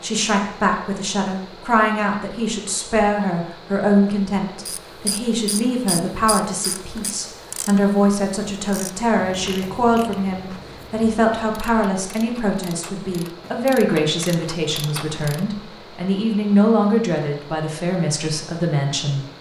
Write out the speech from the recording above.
She shrank back with a shudder, crying out that he should spare her own contempt, that he should leave her the power to seek peace, and her voice had such a tone of terror as she recoiled from him that he felt how powerless any protest would be. A very gracious invitation was returned, and the evening no longer dreaded by the fair mistress of the mansion.